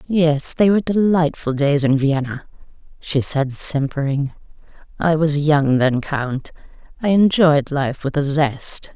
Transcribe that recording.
"Yes, they were delightful days in Vienna," she said, simpering. "I was young then, Count. I enjoyed life with a zest,